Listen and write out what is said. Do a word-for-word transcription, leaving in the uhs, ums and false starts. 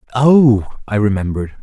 Oh, I remembered.